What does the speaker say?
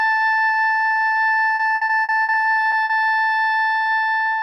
(no speech)